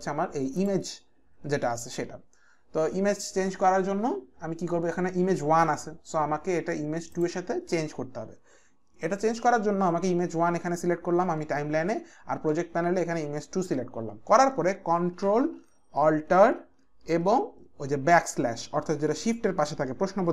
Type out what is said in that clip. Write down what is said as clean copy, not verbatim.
আমার এই ইমেজ যেটা আছে সেটা। তো ইমেজ চেঞ্জ করার জন্য আমি কি করব, এখানে ইমেজ 1 আছে, সো আমাকে এটা ইমেজ 2 এর সাথে চেঞ্জ করতে হবে। এটা চেঞ্জ করার জন্য আমাকে ইমেজ 1 এখানে সিলেক্ট করলাম আমি টাইমলাইনে, আর প্রজেক্ট প্যানেলে এখানে ইমেজ 2 সিলেক্ট করলাম। করার পরে কন্ট্রোল অল্টার এবং ওই যে ব্যাকস্ল্যাশ অর্থাৎ যেটা শিফটের পাশে থাকে প্রশ্ন